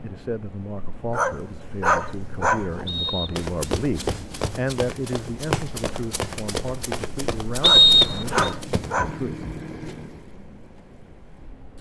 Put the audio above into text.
It is said that the mark of falsehood is failure to cohere in the body of our belief, and that it is the essence of the truth to form part of the completely rounded truth.